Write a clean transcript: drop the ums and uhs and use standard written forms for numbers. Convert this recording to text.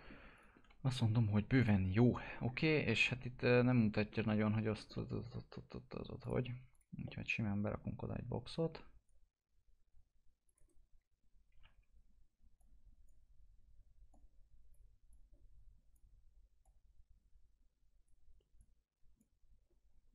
Azt mondom, hogy bőven jó. Oké, és hát itt nem mutatja nagyon, hogy azt hogy. Úgyhogy simán berakunk oda egy boxot.